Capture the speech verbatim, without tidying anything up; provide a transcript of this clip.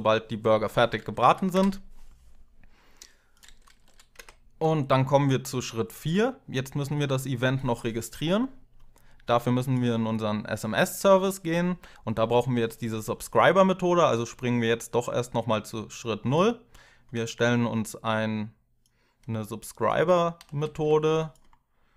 sobald die Burger fertig gebraten sind. Und dann kommen wir zu Schritt vier. Jetzt müssen wir das Event noch registrieren. Dafür müssen wir in unseren S M S-Service gehen und da brauchen wir jetzt diese Subscriber-Methode, also springen wir jetzt doch erst nochmal zu Schritt null. Wir stellen uns ein, eine Subscriber-Methode